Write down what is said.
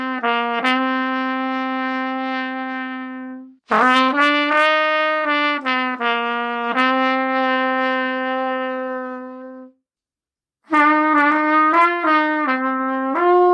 (no speech)